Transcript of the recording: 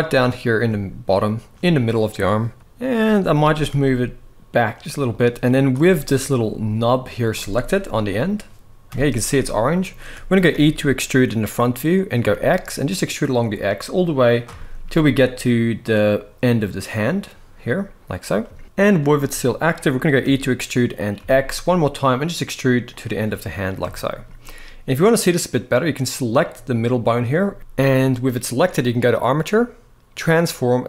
down here in the bottom, in the middle of the arm. And I might just move it back just a little bit. And then with this little knob here selected on the end, okay, you can see it's orange. We're gonna go E to extrude in the front view and go X and just extrude along the X all the way till we get to the end of this hand here, like so. And with it still active, we're gonna go E to extrude and X one more time and just extrude to the end of the hand like so. And if you wanna see this a bit better, you can select the middle bone here, and with it selected, you can go to armature, transform,